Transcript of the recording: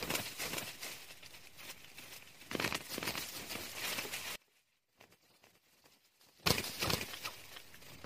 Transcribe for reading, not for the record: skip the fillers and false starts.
(no speech)